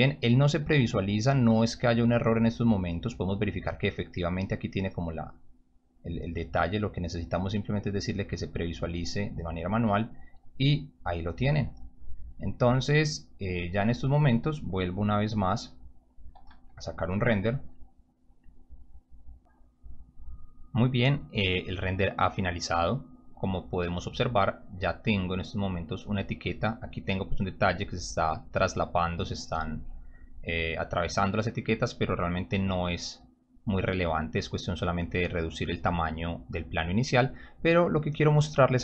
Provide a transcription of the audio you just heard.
Bien, él no se previsualiza, no es que haya un error en estos momentos, podemos verificar que efectivamente aquí tiene como el detalle, lo que necesitamos simplemente es decirle que se previsualice de manera manual y ahí lo tienen. Entonces ya en estos momentos vuelvo una vez más a sacar un render. Muy bien, el render ha finalizado. Como podemos observar, ya tengo en estos momentos una etiqueta. Aquí tengo pues un detalle que se está traslapando, se están atravesando las etiquetas, pero realmente no es muy relevante, es cuestión solamente de reducir el tamaño del plano inicial. Pero lo que quiero mostrarles